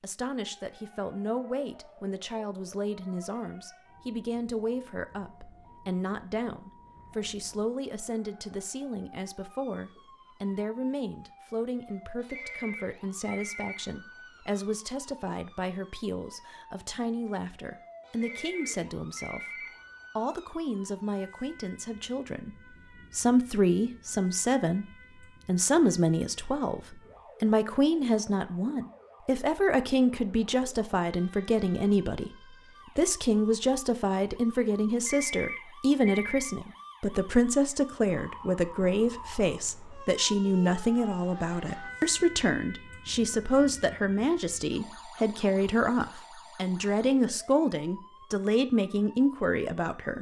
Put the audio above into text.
Astonished that he felt no weight when the child was laid in his arms, he began to wave her up, and not down, for she slowly ascended to the ceiling as before, and there remained, floating in perfect comfort and satisfaction, as was testified by her peals of tiny laughter. And the king said to himself, "All the queens of my acquaintance have children, some 3, some 7, and some as many as 12, and my queen has not one." If ever a king could be justified in forgetting anybody, this king was justified in forgetting his sister, even at a christening. But the princess declared with a grave face that she knew nothing at all about it. First returned, she supposed that her majesty had carried her off, and dreading a scolding, delayed making inquiry about her.